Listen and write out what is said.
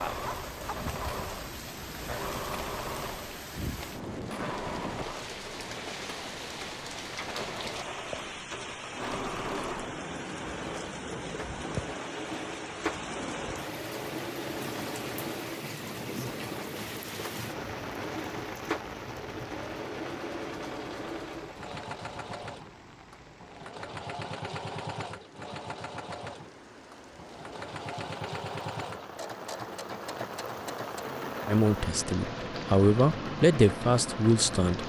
Testament. However, let the first will stand